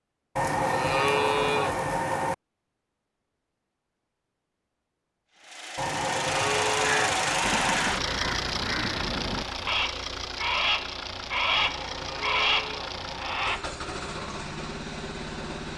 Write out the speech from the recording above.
(no speech)